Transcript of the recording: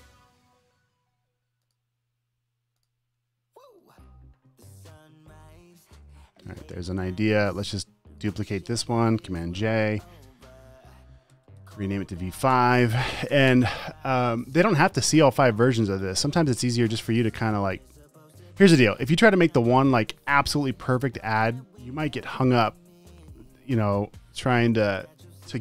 All right, there's an idea. Let's just duplicate this one, Command J, rename it to V5. And they don't have to see all 5 versions of this. Sometimes it's easier just for you to kind of like, here's the deal. If you try to make the one like absolutely perfect ad, you might get hung up, you know, trying to